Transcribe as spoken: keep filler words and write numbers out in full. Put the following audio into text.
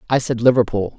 I said Liverpool.